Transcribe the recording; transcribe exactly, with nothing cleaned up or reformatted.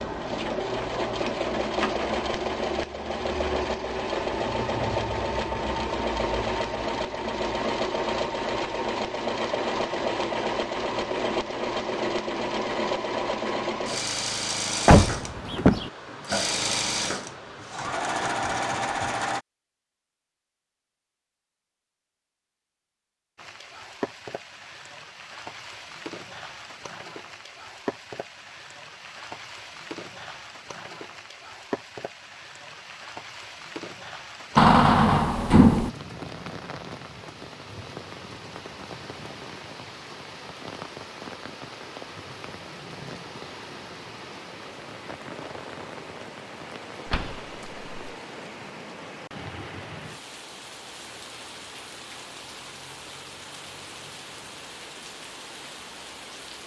(no speech)